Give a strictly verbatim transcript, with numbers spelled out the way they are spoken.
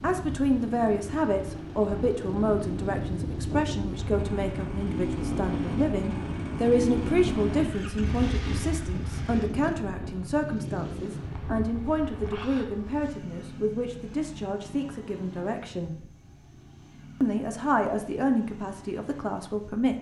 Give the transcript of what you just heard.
As between the various habits, or habitual modes and directions of expression which go to make up an individual's standard of living, there is an appreciable difference in point of persistence under counteracting circumstances and in point of the degree of imperativeness with which the discharge seeks a given direction, only as high as the earning capacity of the class will permit.